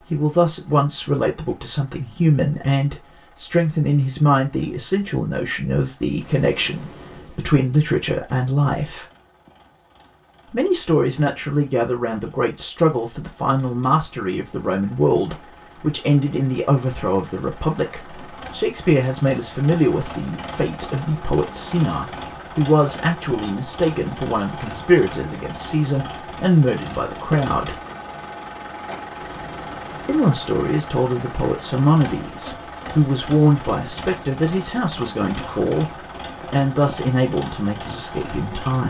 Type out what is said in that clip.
He will thus at once relate the book to something human and strengthen in his mind the essential notion of the connection between literature and life. Many stories naturally gather round the great struggle for the final mastery of the Roman world, which ended in the overthrow of the Republic. Shakespeare has made us familiar with the fate of the poet Cinna, who was actually mistaken for one of the conspirators against Caesar and murdered by the crowd. A similar story is told of the poet Simonides, who was warned by a spectre that his house was going to fall, and thus enabled to make his escape in time.